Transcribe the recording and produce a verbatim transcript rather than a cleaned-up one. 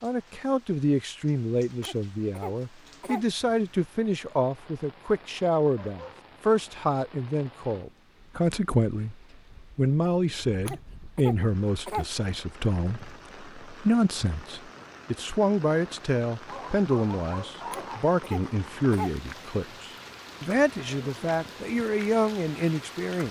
On account of the extreme lateness of the hour, he decided to finish off with a quick shower bath, first hot and then cold. Consequently, when Molly said, in her most decisive tone, "Nonsense," it swung by its tail, pendulum-wise, barking infuriated clicks. The advantage of the fact that you're young and inexperienced,